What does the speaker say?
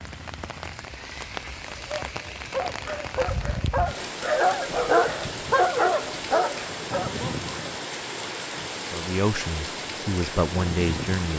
For the ocean he was but one day's journey